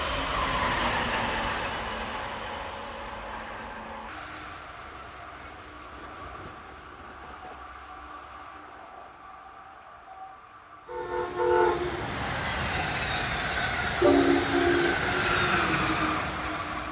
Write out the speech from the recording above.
(no speech)